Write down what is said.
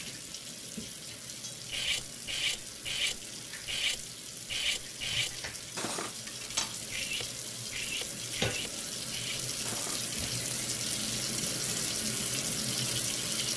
(no speech)